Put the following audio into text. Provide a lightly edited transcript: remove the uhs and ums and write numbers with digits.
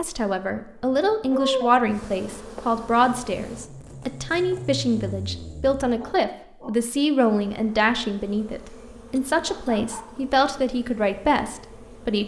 However, a little English watering place called Broadstairs, a tiny fishing village built on a cliff with the sea rolling and dashing beneath it. In such a place, he felt that he could write best, but he